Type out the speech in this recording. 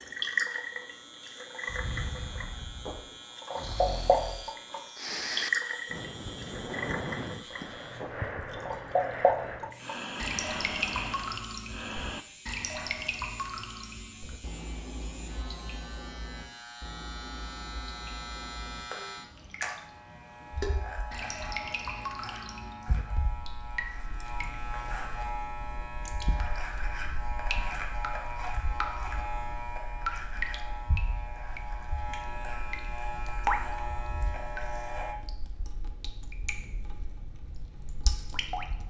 (no speech)